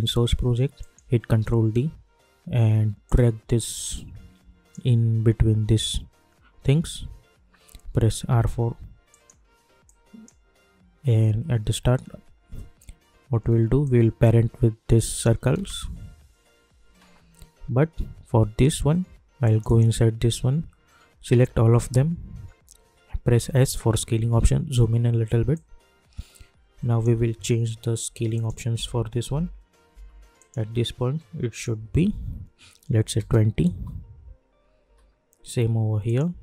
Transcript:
source project, hit Ctrl D and drag this in between these things, press R4, and at the start what we'll do, we'll parent with these circles, but for this one I'll go inside this one, select all of them, press S for scaling option, zoom in a little bit. Now we will change the scaling options for this one. At this point it should be, let's say 20. Same over here.